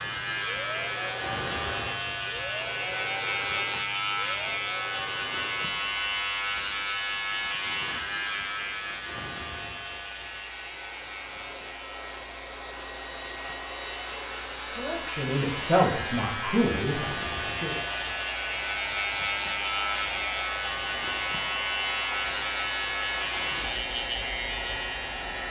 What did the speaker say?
Actually, the cell is not cooled.